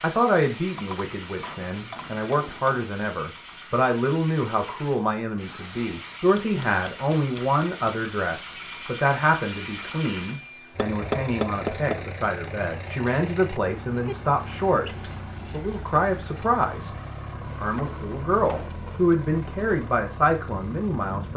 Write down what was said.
I thought I had beaten the wicked witch then, and I worked harder than ever, but I little knew how cruel my enemy could be. Dorothy had only one other dress, but that happened to be clean, and was hanging on a peg beside her bed. She ran to the place and then stopped short, with a little cry of surprise. A harmless little girl, who had been carried by a cyclone many miles